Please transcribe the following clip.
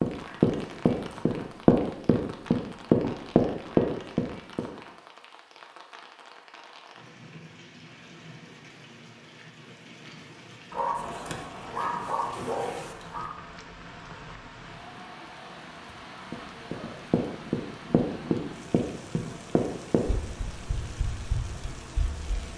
(no speech)